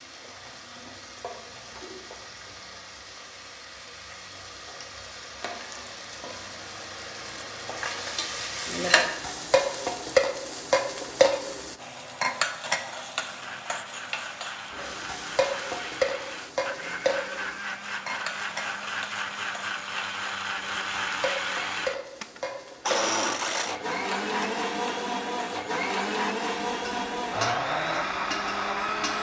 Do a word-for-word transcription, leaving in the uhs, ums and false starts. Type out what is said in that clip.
(no speech)